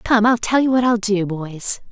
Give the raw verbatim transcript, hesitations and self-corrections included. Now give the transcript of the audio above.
Come, I'll tell you what I'll do, boys.